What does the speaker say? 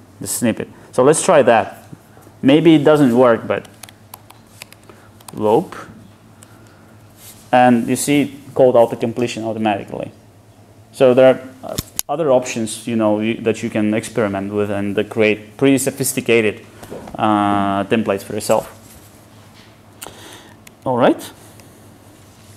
the snippet. So let's try that. Maybe it doesn't work, but loop. And you see it called auto-completion automatically. So there are other options, you know, that you can experiment with and create pretty sophisticated templates for yourself. All right.